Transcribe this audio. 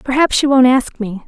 Perhaps she won't ask me.